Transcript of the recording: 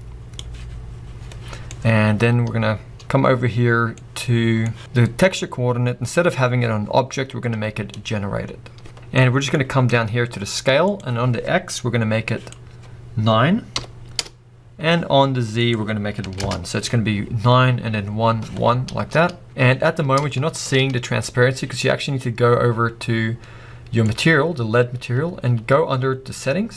And then we're gonna come over here to the texture coordinate. Instead of having it on object, we're gonna make it generated. And we're just gonna come down here to the scale, and on the X, we're gonna make it 9. And on the Z, we're gonna make it 1. So it's gonna be 9 and then 1, 1, like that. And at the moment, you're not seeing the transparency because you actually need to go over to your material, the LED material, and go under the settings.